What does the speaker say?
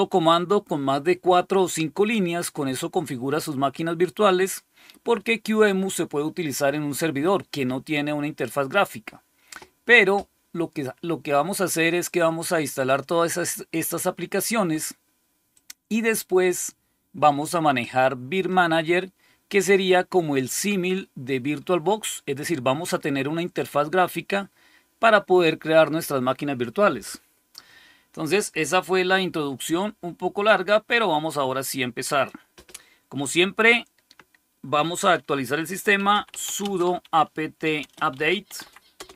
comando con más de 4 o 5 líneas, con eso configura sus máquinas virtuales, porque QEMU se puede utilizar en un servidor que no tiene una interfaz gráfica. Pero lo que vamos a hacer es que vamos a instalar todas estas aplicaciones y después vamos a manejar Vir Manager, que sería como el símil de VirtualBox, es decir, vamos a tener una interfaz gráfica para poder crear nuestras máquinas virtuales. Entonces esa fue la introducción, un poco larga, pero vamos ahora sí a empezar. Como siempre, vamos a actualizar el sistema, sudo apt update